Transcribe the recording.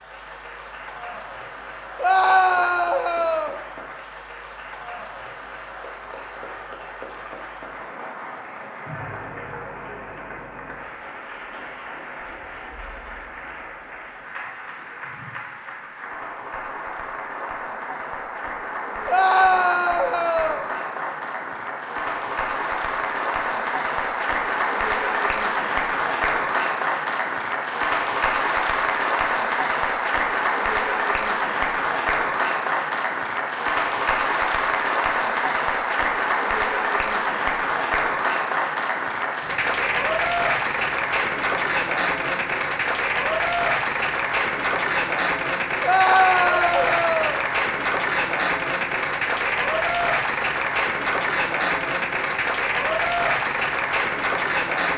(no speech)